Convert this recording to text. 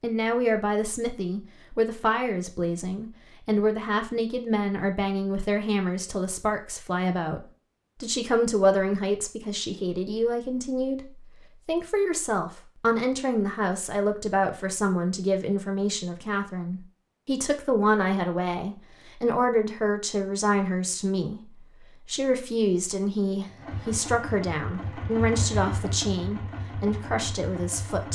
And now we are by the smithy, where the fire is blazing, and where the half-naked men are banging with their hammers till the sparks fly about. Did she come to Wuthering Heights because she hated you? I continued. Think for yourself. On entering the house, I looked about for someone to give information of Catherine. He took the one I had away, and ordered her to resign hers to me. She refused, and he struck her down, and wrenched it off the chain, and crushed it with his foot.